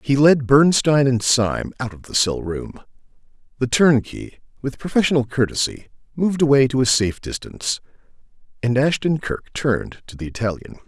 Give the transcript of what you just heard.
He led Bernstein and Syme out of the cell room. The turnkey, with professional courtesy, moved away to a safe distance, and Ashton-Kirk turned to the Italian.